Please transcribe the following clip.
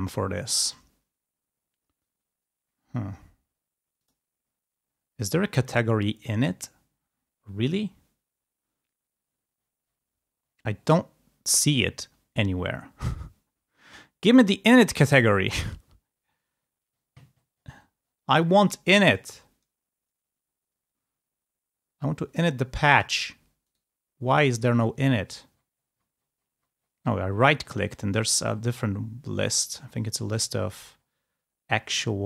for this. Is there a category in it? Really? I don't see it anywhere. Give me the init category. I want init. I want to init the patch. Why is there no init? Oh, I right-clicked and there's a different list. I think it's a list of actual